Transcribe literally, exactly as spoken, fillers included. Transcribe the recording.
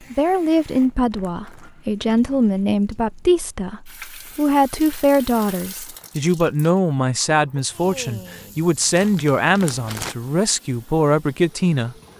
There lived in Padua a gentleman named Baptista, who had two fair daughters. Did you but know my sad misfortune, you would send your Amazon to rescue poor Abricotina.